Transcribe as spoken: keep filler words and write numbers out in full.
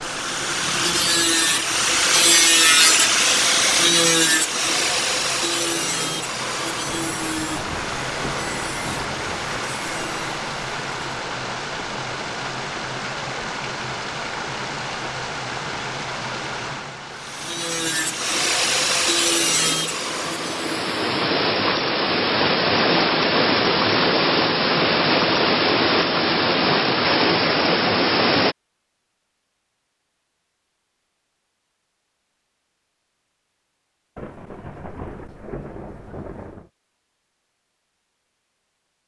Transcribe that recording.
(no speech)